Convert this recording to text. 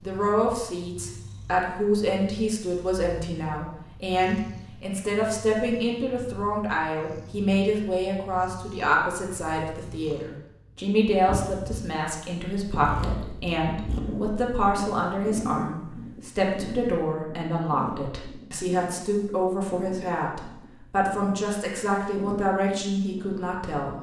The row of seats at whose end he stood was empty now, and instead of stepping into the thronged aisle, he made his way across to the opposite side of the theater. Jimmie Dale slipped his mask into his pocket and, with the parcel under his arm, stepped to the door and unlocked it. He had stooped over for his hat, but from just exactly what direction he could not tell.